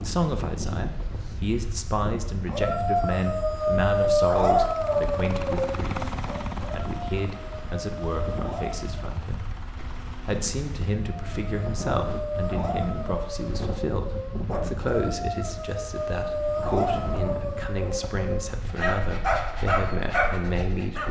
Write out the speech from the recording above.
Song of Isaiah. He is despised and rejected of men, a man of sorrows and acquainted with grief, and we hid, as it were, our faces from him. Had seemed to him to prefigure himself, and in him the prophecy was fulfilled. At the close it is suggested that, caught in a cunning spring set for another, they had met and may meet